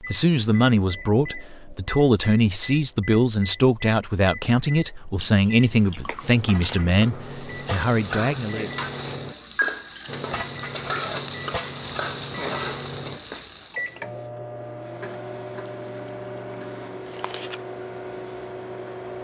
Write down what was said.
As soon as the money was brought, the tall attorney seized the bills and stalked out without counting it or saying anything but "Thank you, Mr. Man," and hurried diagonally.